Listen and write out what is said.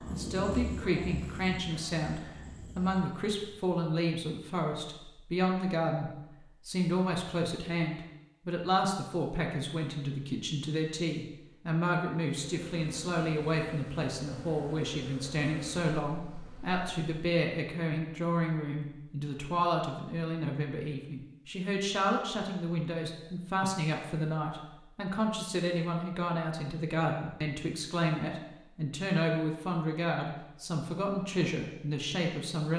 A stealthy, creeping, crunching sound among the crisp fallen leaves of the forest beyond the garden seemed almost close at hand, but at last the 4 packers went into the kitchen to their tea, and Margaret moved stiffly and slowly away from the place in the hall where she had been standing so long, out through the bare, echoing drawing room into the twilight of an early November evening. She heard Charlotte shutting the windows and fastening up for the night, unconscious that anyone had gone out into the garden, and to exclaim at and turn over with fond regard some forgotten treasure in the shape of some